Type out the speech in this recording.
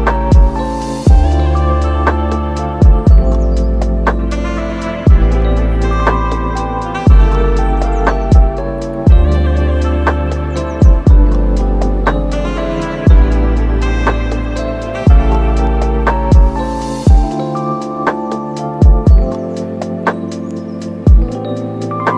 (no speech)